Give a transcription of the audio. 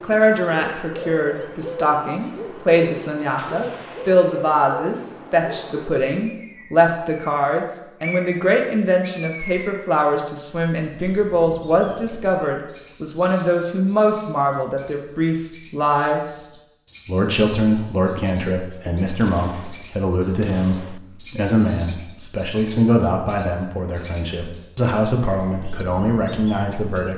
Clara Durrant procured the stockings, played the sonata, filled the vases, fetched the pudding, left the cards, and when the great invention of paper flowers to swim in finger bowls was discovered, was one of those who most marveled at their brief lives. Lord Chiltern, Lord Cantrip, and Mr. Monk had alluded to him as a man specially singled out by them for their friendship. The House of Parliament could only recognize the verdict